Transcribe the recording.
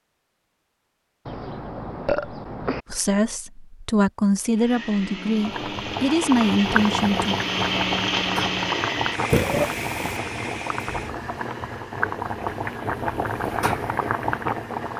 Success, to a considerable degree, it is my intention to